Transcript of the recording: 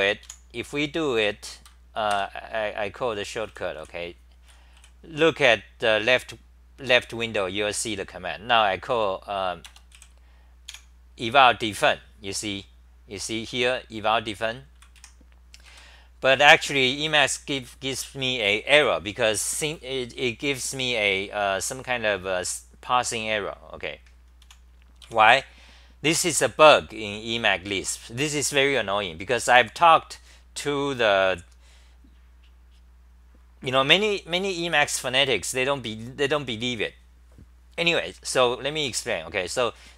if we do it, I call the shortcut. Okay, look at the left window, you'll see the command. Now I call eval defun. You see here eval defun. But actually, Emacs gives me a error because it gives me a some kind of parsing error. Okay, why? This is a bug in Emacs Lisp. This is very annoying because I've talked to the many Emacs fanatics. They don't believe it. Anyway, so let me explain. Okay, so